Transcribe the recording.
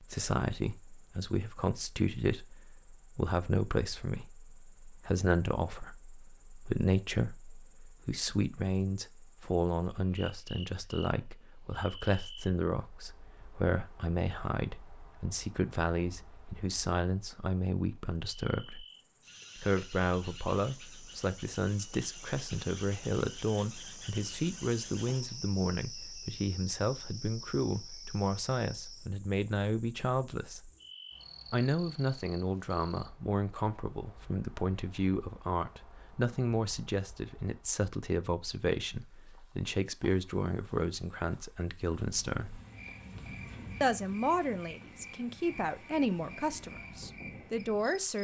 Society, as we have constituted it, will have no place for me, has none to offer, but nature, whose sweet rains fall on unjust and just alike, will have clefts in the rocks, where I may hide, and secret valleys, in whose silence I may weep undisturbed. The curved brow of Apollo was like the sun's disk crescent over a hill at dawn, and his feet were as the wings of the morning, but he himself had been cruel to Marsyas, and had made Niobe childless. I know of nothing in all drama more incomparable from the point of view of art, nothing more suggestive in its subtlety of observation, than Shakespeare's drawing of Rosencrantz and Guildenstern. Dozen modern ladies can keep out any more customers. The door serves